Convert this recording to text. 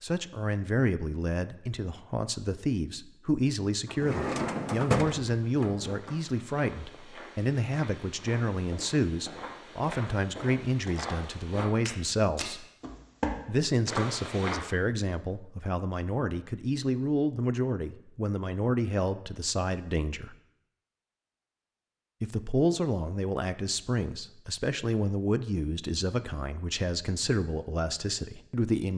Such are invariably led into the haunts of the thieves, who easily secure them. Young horses and mules are easily frightened, and in the havoc which generally ensues, oftentimes great injury is done to the runaways themselves. This instance affords a fair example of how the minority could easily rule the majority when the minority held to the side of danger. If the poles are long, they will act as springs, especially when the wood used is of a kind which has considerable elasticity. With the